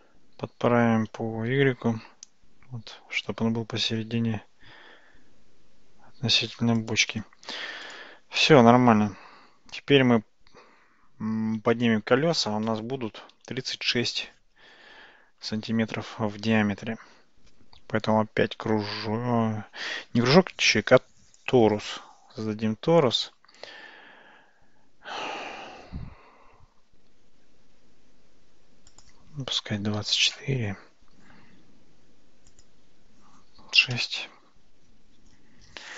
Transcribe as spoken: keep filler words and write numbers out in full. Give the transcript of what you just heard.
подправим по Y, вот, чтобы он был посередине относительно бочки. Все нормально. Теперь мы поднимем колеса, у нас будут тридцать шесть сантиметров в диаметре. Поэтому опять кружок, не кружочек, а торус. Создадим торус. Пускай двадцать четыре, шесть.